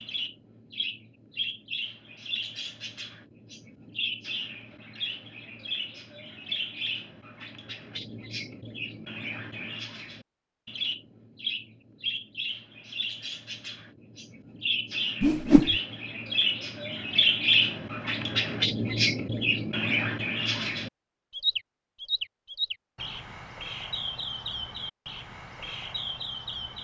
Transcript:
(no speech)